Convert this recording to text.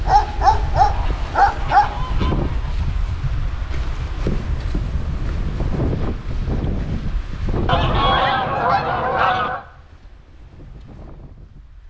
(no speech)